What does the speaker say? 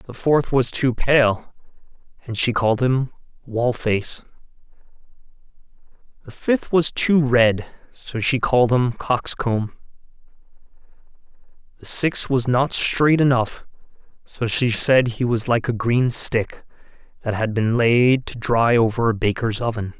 The fourth was too pale, and she called him Wallface. The fifth was too red, so she called him Coxcomb. The sixth was not straight enough, so she said he was like a green stick that had been laid to dry over a baker's oven.